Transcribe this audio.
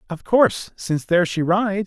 Of course, since there she rides.